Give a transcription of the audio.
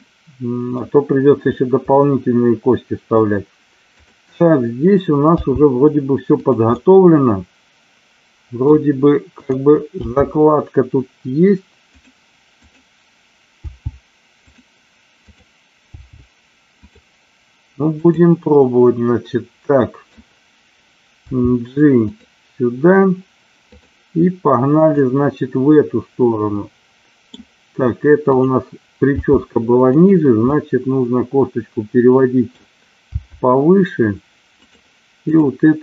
А то придется еще дополнительные кости вставлять. Так, здесь у нас уже вроде бы все подготовлено. Вроде бы как бы закладка тут есть. Ну, будем пробовать, значит, так. G сюда. И погнали, значит, в эту сторону. Так, это у нас прическа была ниже, значит, нужно косточку переводить повыше. И вот эту